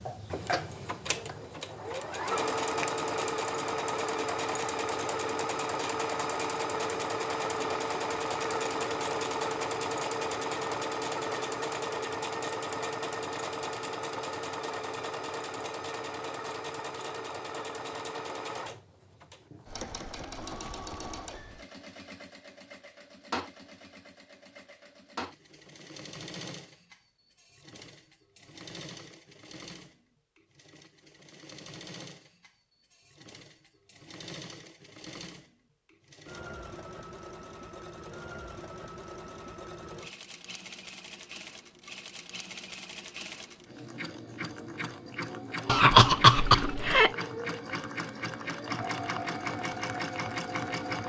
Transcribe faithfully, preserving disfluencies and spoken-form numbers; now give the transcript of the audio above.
(no speech)